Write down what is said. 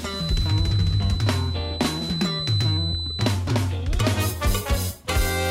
(no speech)